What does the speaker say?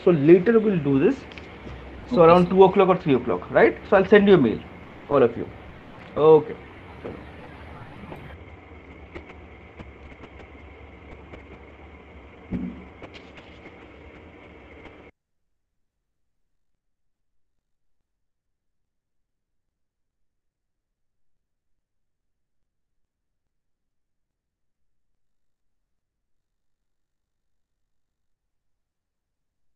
So later we'll do this. So okay, around 2 o'clock or 3 o'clock, right? So I'll send you a mail, all of you. Okay.